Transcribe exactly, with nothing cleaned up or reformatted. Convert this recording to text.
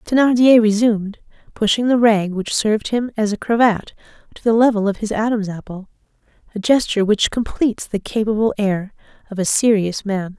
Thénardier resumed, pushing the rag which served him as a cravat to the level of his Adam's apple, a gesture which completes the capable air of a serious man.